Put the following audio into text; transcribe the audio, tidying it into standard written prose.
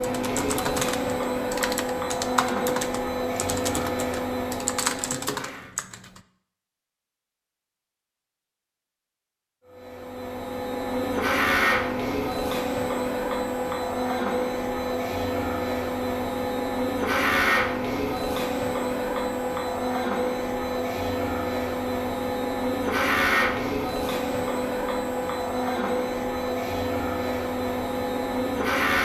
(no speech)